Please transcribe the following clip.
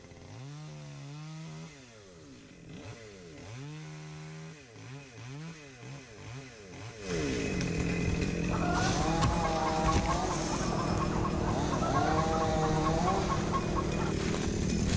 (no speech)